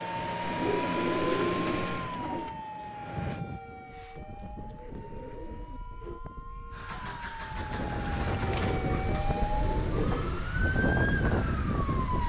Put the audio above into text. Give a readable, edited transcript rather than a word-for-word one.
(no speech)